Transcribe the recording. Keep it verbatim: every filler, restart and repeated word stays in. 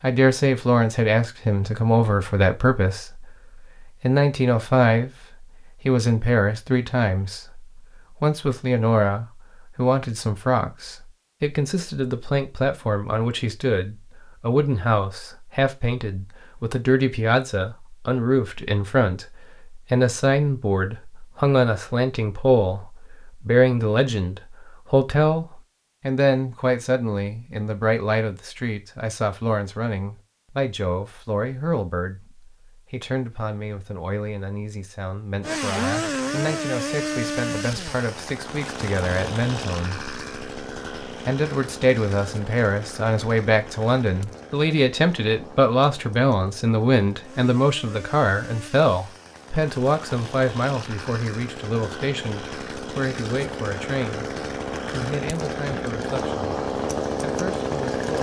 I dare say Florence had asked him to come over for that purpose. In nineteen oh five, he was in Paris three times, once with Leonora, who wanted some frocks. It consisted of the plank platform on which he stood, a wooden house, half-painted, with a dirty piazza, unroofed, in front, and a signboard hung on a slanting pole, bearing the legend, Hotel. And then, quite suddenly, in the bright light of the street, I saw Florence running. By Jove, Florrie Hurlbird! He turned upon me with an oily and uneasy sound meant for a laugh. In nineteen oh six we spent the best part of six weeks together at Mentone, and Edward stayed with us in Paris on his way back to London. The lady attempted it, but lost her balance in the wind and the motion of the car, and fell. Had to walk some five miles before he reached a little station where he could wait for a train, and he had ample time for reflection.